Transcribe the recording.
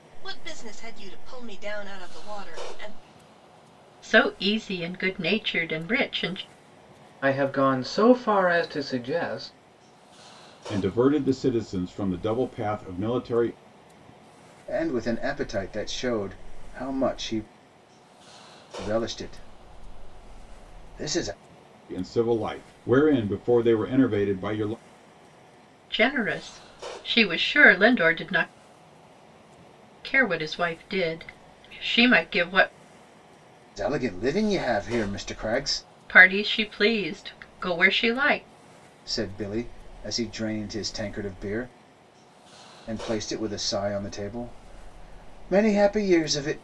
What business had you to pull me down out of the water and... So easy and good-natured and rich and... I have gone so far as to suggest... and diverted the citizens from the double path of military... and with an appetite that showed how much he relished it. This is in civil life, wherein before they were enervated by your... Generous. She was sure Lindor did not care what his wife did. She might give what... elegant living you have here, Mr. Craggs. Parties she pleased, go where she liked, said Billy, as he drained his tankard of beer, and placed it with a sigh on the table. Many happy years of it,